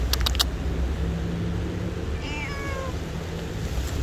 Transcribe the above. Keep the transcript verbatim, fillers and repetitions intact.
(no speech)